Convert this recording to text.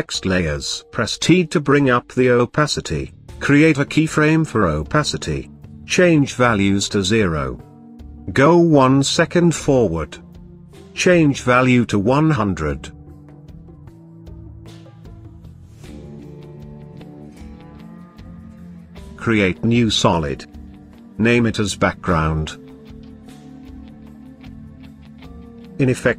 text layers. Press T to bring up the opacity. Create a keyframe for opacity. Change values to 0. Go 1 second forward. Change value to 100. Create new solid. Name it as background. In Effect